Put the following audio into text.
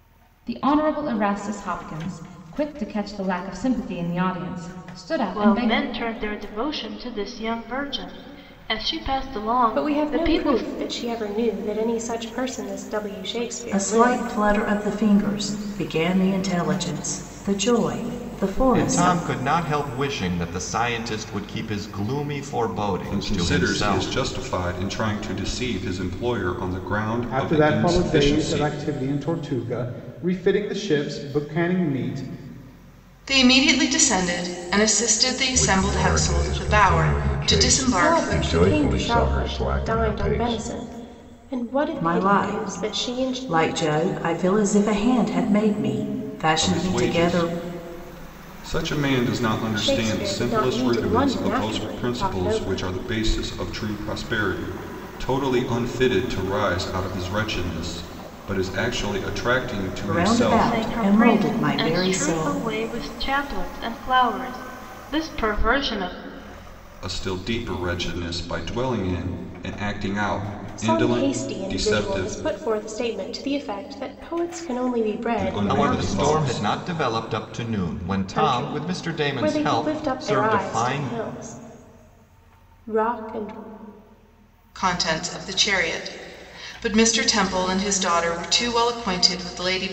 The Hon. Erastus Hopkins, quick to catch the lack of sympathy in the audience, stood up and begged. Men turned their devotion to this young virgin. As she passed along, but we have no proof that she ever knew that any such person as W. Shakespeare. A slight flutter of the fingers began the intelligence, the joy, the fullness. And Tom could not help wishing that the scientist would keep his gloomy forebodings to himself. Considers he is justified in trying to deceive his employer on the ground of insufficiency. After that followed days of activity in Tortuga, refitting the ships, bookcanning meat. They immediately descended and assisted the assembled household of the Bower to disembark. However, she came to Charlotte, dined on venison. And what if my life that she and like Joe, I feel as if a hand had made me, fashioned me together. Such a man does not understand the simplest rudiments of those principles which are the basis of true prosperity, totally unfitted to rise out of his wretchedness, but is actually attracting to himself and molded my very soul. Away with chaplets and flowers. This perversion of a still deeper wretchedness by dwelling in and acting out indolent, deceptive. Put forth a statement to the effect that poets can only be bred. However, the storm had not developed up to noon when Tom, with Mr. Damon's help, served a fine rock and contents of the chariot. But Mr. Temple and his daughter were too well acquainted with Lady